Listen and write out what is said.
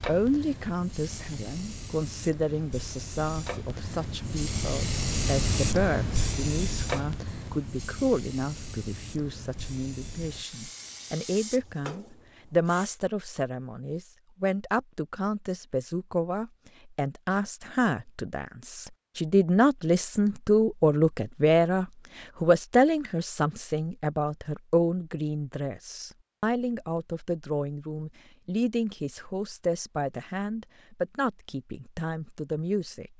Only Countess Helen, considering the society of such people as the Bergs beneath her, could be cruel enough to refuse such an invitation. An aide-de-camp, the master of ceremonies, went up to Countess Bezúkhova and asked her to dance. She did not listen to or look at Véra, who was telling her something about her own green dress. Smiling out of the drawing-room, leading his hostess by the hand, but not keeping time to the music.